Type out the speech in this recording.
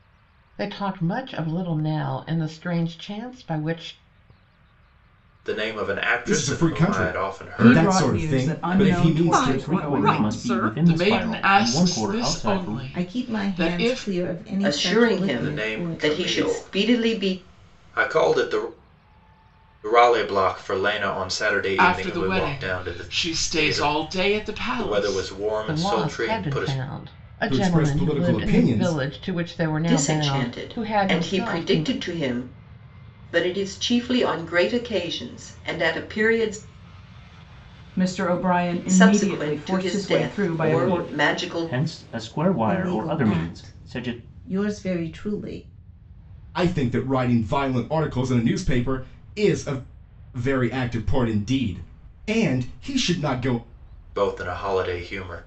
They talked much of Little Nell and the strange chance by which... The name of an actress whom I had often heard. That sort of thing. But if he means to... Right, sir. The maiden asks this only. I keep my hands clear of any... Assuring him that he should speedily be... I called at the Raleigh block for Lena on Saturday evening. After the wedding, down to she stays all day at the palace. The weather was warm and sultry and put us... A gentleman who lived in the village to which they were now disenchanted, who had and he predicted to him that it is chiefly on great occasions and at a period Mr. O'Brien immediately forced his way through by a magical, hence a square wire or other means, such as yours very truly. I think that writing violent articles in a newspaper is a very active part indeed, and he should not go both in a holiday humor